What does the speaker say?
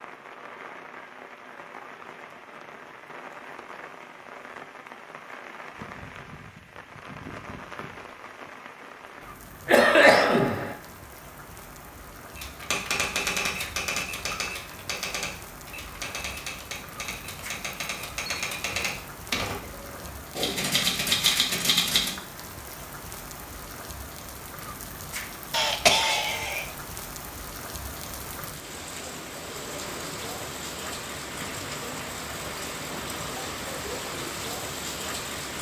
(no speech)